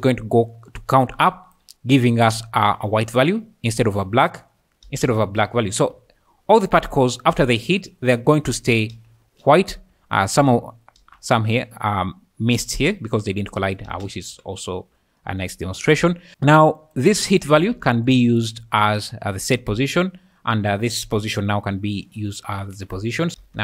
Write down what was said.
going to go to count up, giving us a white value instead of a black value. So all the particles after they hit, they're going to stay white. Some here missed here because they didn't collide, which is also a nice demonstration. Now this hit value can be used as the set position, and this position now can be used as the positions. Now